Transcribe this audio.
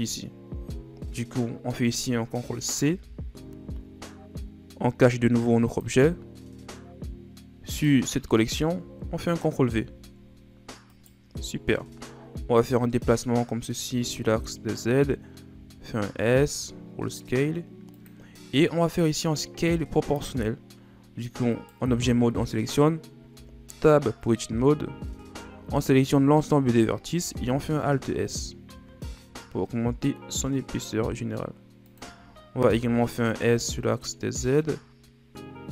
ici. Du coup, on fait ici un CTRL-C. On cache de nouveau notre objet. Sur cette collection, on fait un CTRL-V. Super. On va faire un déplacement comme ceci sur l'axe de Z. Fait un S pour le scale. Et on va faire ici un scale proportionnel. Du coup, en objet mode, on sélectionne Tab Position Mode. On sélectionne l'ensemble des vertices et on fait un Alt S pour augmenter son épaisseur générale. On va également faire un S sur l'axe des Z.